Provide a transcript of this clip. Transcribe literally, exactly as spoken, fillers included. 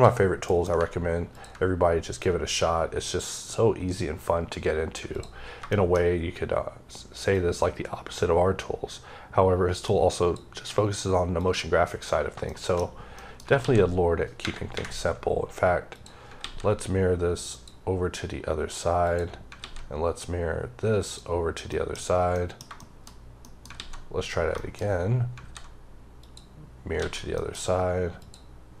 One of my favorite tools. I recommend everybody just give it a shot. It's just so easy and fun to get into. In a way, you could uh, say this like the opposite of our tools. However, his tool also just focuses on the motion graphics side of things. So definitely a lord at keeping things simple. In fact, let's mirror this over to the other side, and let's mirror this over to the other side. Let's try that again. Mirror to the other side.